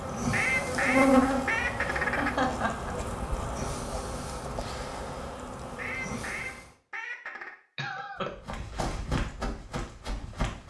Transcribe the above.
(no speech)